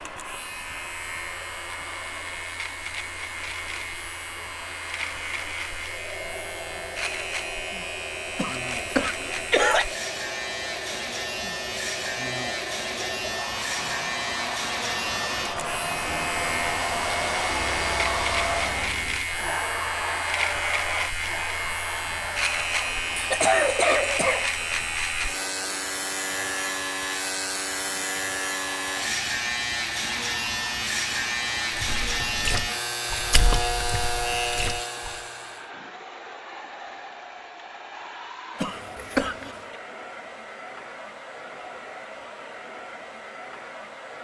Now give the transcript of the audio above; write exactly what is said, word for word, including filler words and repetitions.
(no speech)